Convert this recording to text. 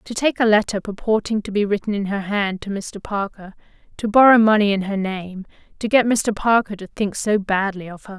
to take a letter purporting to be written in her hand to Mr. Parker, to borrow money in her name, to get Mr. Parker to think so badly of her.